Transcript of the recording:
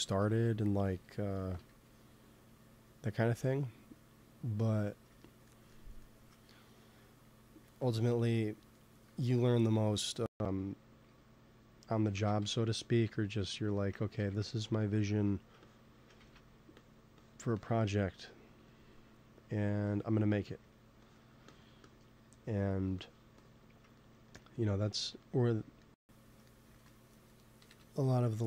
started and like that kind of thing. But ultimately, you learn the most on the job, so to speak, or just you're like, okay, this is my vision for a project, and I'm gonna make it. And you know, that's where a lot of the